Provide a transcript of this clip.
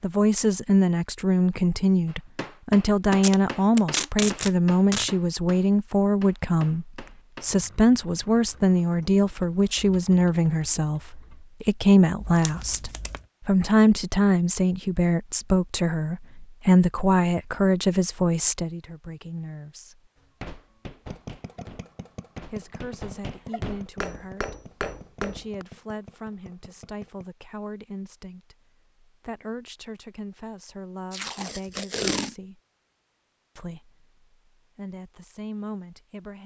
The voices in the next room continued until Diana almost prayed for the moment she was waiting for would come. Suspense was worse than the ordeal for which she was nerving herself. It came at last. From time to time Saint Hubert spoke to her, and the quiet courage of his voice steadied her breaking nerves. His curses had eaten into her heart, and she had fled from him to stifle the coward instinct that urged her to confess her love and beg his mercy. And at the same moment Ibrahim